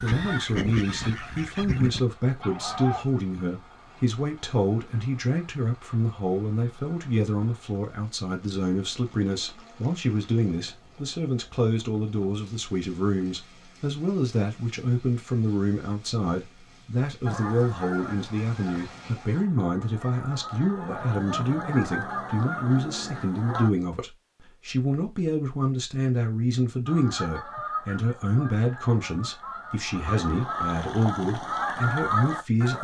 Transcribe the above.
Allowing so amused, he flung himself backwards, still holding her. His weight told, and he dragged her up from the hole, and they fell together on the floor outside the zone of slipperiness. While she was doing this, the servants closed all the doors of the suite of rooms, as well as that which opened from the room outside, that of the well hole into the avenue. But bear in mind that if I ask you or Adam to do anything, do not lose a second in the doing of it. She will not be able to understand our reason for doing so, and her own bad conscience, if she has any, bad or good, and her own fears